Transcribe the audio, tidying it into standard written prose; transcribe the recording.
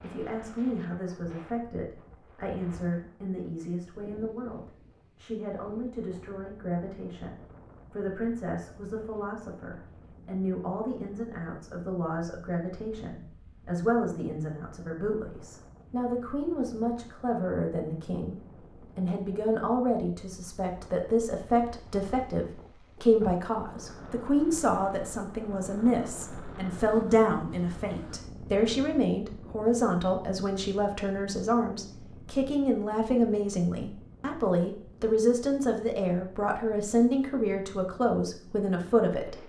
If you ask me how this was effected, I answer in the easiest way in the world. She had only to destroy gravitation, for the princess was a philosopher and knew all the ins and outs of the laws of gravitation, as well as the ins and outs of her bootlace. Now the queen was much cleverer than the king, and had begun already to suspect that this effect defective came by cause. The queen saw that something was amiss, and fell down in a faint. There she remained, horizontal as when she left her nurse's arms, kicking and laughing amazingly. Happily, the resistance of the air brought her ascending career to a close within a foot of it.